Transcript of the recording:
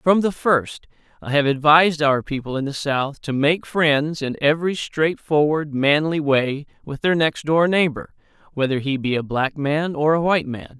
From the first, I have advised our people in the South to make friends in every straightforward, manly way with their next-door neighbor, whether he be a black man or a white man.